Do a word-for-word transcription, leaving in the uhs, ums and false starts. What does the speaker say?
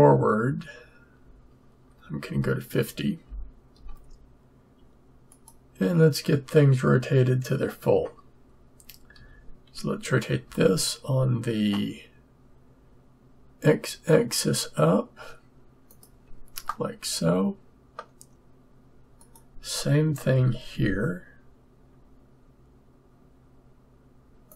forward, I'm going to go to fifty. And let's get things rotated to their full. So let's rotate this on the x-axis up, like so. Same thing here.